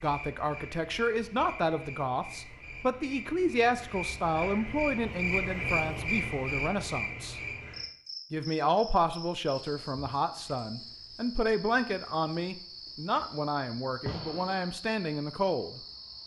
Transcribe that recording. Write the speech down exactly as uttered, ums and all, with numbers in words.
Gothic architecture is not that of the Goths, but the ecclesiastical style employed in England and France before the Renaissance. Give me all possible shelter from the hot sun, and put a blanket on me, not when I am working, but when I am standing in the cold.